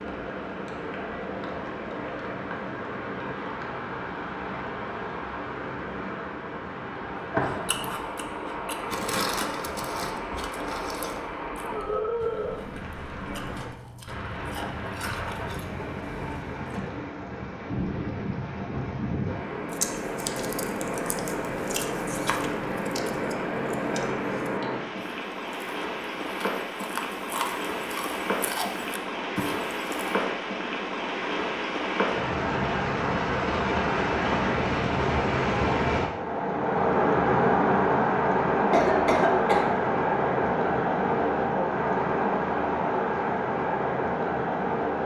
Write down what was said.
(no speech)